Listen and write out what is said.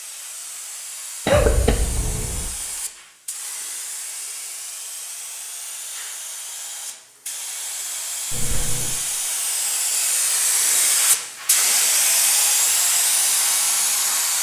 (no speech)